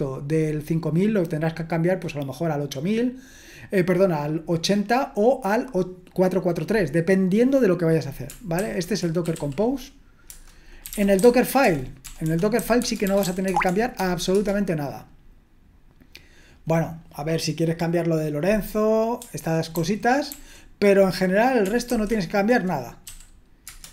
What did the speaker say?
del 5000 lo tendrás que cambiar pues a lo mejor al 8000, al 80 o al 443, dependiendo de lo que vayas a hacer, ¿vale? Este es el Docker Compose. En el Dockerfile sí que no vas a tener que cambiar absolutamente nada. Bueno, a ver si quieres cambiar lo de Lorenzo, estas cositas, pero en general el resto no tienes que cambiar nada.